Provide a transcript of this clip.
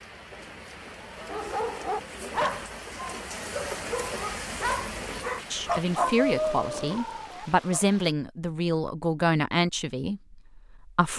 Of inferior quality, but resembling the real Gorgona anchovy, are